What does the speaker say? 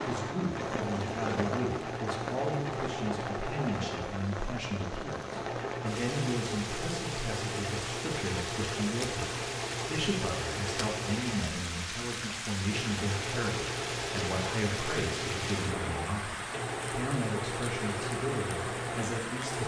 His weak and unhappy weight was calling Christian's companionship and impressionable appearance, and Daniel was impressive passages of scripture that Christian wrote. Bishop Butler has helped many men in the intelligent formation of their character, and what higher praise is given to them. Beyond that expression of civility, as at least the